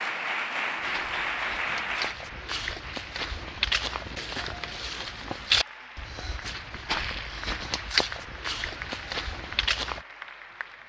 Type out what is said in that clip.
(no speech)